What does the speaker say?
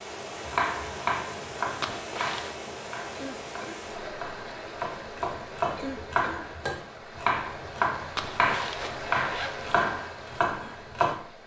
(no speech)